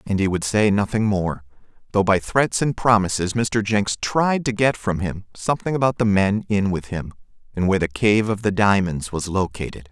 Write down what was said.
and he would say nothing more, though by threats and promises Mr. Jenks tried to get from him something about the men in with him and where the Cave of the Diamonds was located.